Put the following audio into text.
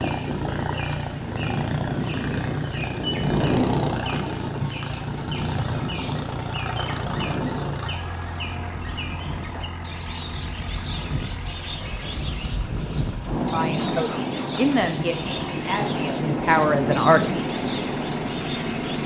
Ryan Posey, in them getting the anatomy of his power as an artist.